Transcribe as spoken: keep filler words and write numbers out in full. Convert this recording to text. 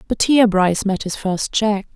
But here Bryce met his first check.